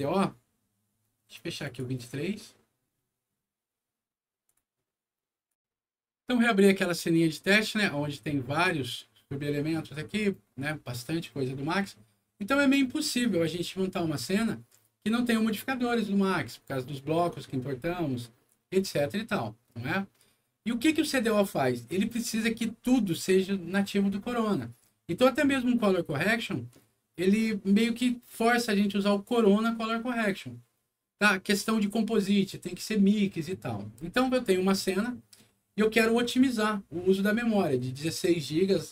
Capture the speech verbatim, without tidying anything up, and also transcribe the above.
E, ó, deixa eu fechar aqui o vinte e três. Então, reabrir aquela ceninha de teste, né? Onde tem vários subelementos aqui, né? Bastante coisa do Max. Então, é meio impossível a gente montar uma cena que não tenha modificadores do Max, por causa dos blocos que importamos, etc e tal, não é? E o que, que o C D O faz? Ele precisa que tudo seja nativo do Corona. Então, até mesmo um Color Correction, ele meio que força a gente a usar o Corona Color Correction. Tá? Questão de composite, tem que ser mix e tal. Então, eu tenho uma cena e eu quero otimizar o uso da memória de dezesseis gigas